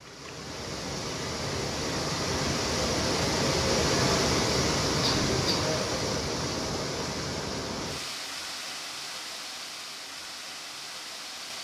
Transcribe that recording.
(no speech)